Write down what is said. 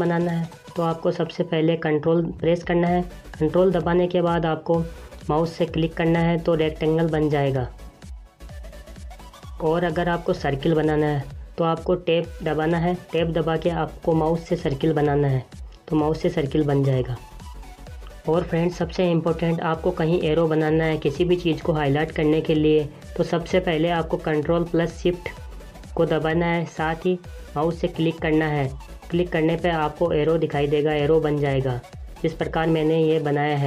बनाना है तो आपको सबसे पहले कंट्रोल प्रेस करना है। कंट्रोल दबाने के बाद आपको माउस से क्लिक करना है तो रेक्टेंगल बन जाएगा। और अगर आपको सर्किल बनाना है तो आपको टैब दबाना है। टैब दबा के आपको माउस से सर्किल बनाना है तो माउस से सर्किल बन जाएगा। और फ्रेंड्स, सबसे इम्पोर्टेंट, आपको कहीं एरो बनाना है किसी भी चीज़ को हाईलाइट करने के लिए तो सबसे पहले आपको कंट्रोल प्लस शिफ्ट को दबाना है, साथ ही माउस से क्लिक करना है। क्लिक करने पे आपको एरो दिखाई देगा, एरो बन जाएगा जिस प्रकार मैंने ये बनाया है।